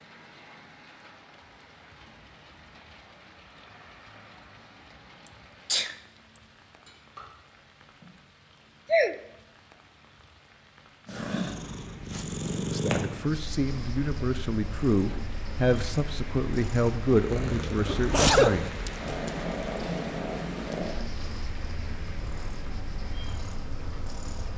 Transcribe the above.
That at first seemed universally true have subsequently held good only for a certain time.